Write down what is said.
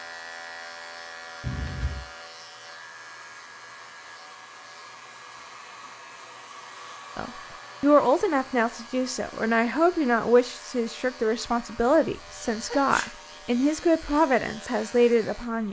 You are old enough now to do so, and I hope you not wish to shirk the responsibility, since God, in His good providence, has laid it upon you.